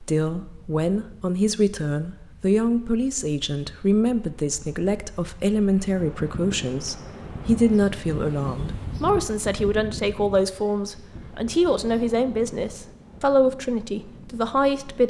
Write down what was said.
Till when, on his return, the young police agent remembered this neglect of elementary precautions, he did not feel alarmed. Morrison said he would undertake all those forms, and he ought to know his own business. Fellow of Trinity, to the highest bidder.